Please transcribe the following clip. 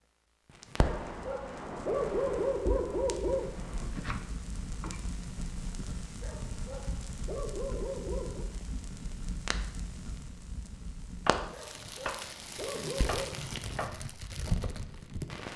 (no speech)